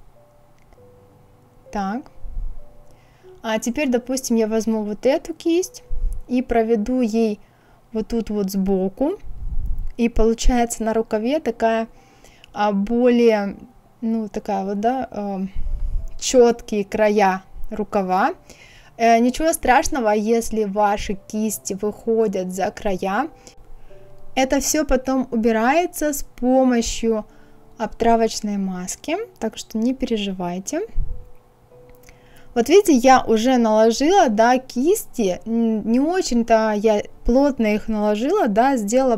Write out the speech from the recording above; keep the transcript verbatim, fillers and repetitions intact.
Так. А теперь, допустим, я возьму вот эту кисть и проведу ей вот тут вот сбоку. И получается на рукаве такая а, более, ну такая вот, да, э, четкие края рукава. Э, ничего страшного, если ваши кисти выходят за края. Это все потом убирается с помощью обтравочной маски, так что не переживайте. Вот видите, я уже наложила, да, кисти, не очень-то я плотно их наложила, да, сделала